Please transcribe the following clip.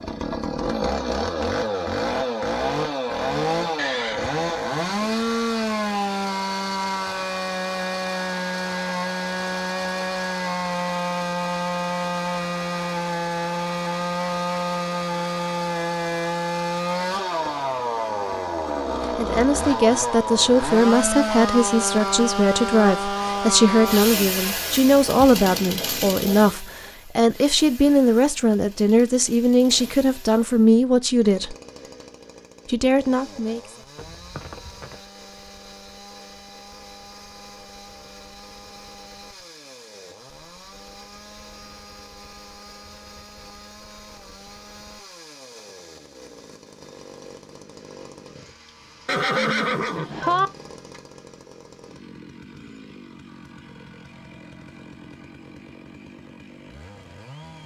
Honestly guessed that the chauffeur must have had his instructions where to drive, as she heard none given. She knows all about me, or enough, and if she'd been in the restaurant at dinner this evening, she could have done for me what you did. She dared not make...